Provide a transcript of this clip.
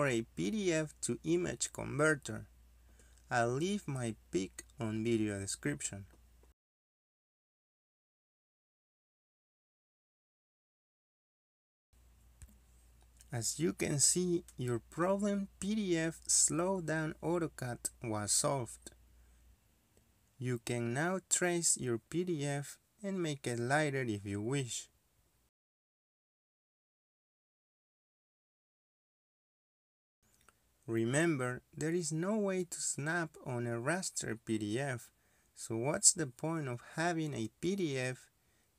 for a PDF to image converter. I'll leave my pic on video description. As you can see, your problem PDF Slowdown AutoCAD was solved. You can now trace your PDF and make it lighter if you wish. Remember, there is no way to snap on a raster PDF, so what's the point of having a PDF